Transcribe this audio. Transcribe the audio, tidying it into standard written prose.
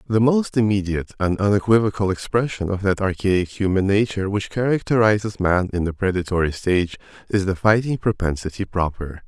The most immediate and unequivocal expression of that archaic human nature which characterizes man in the predatory stage is the fighting propensity proper.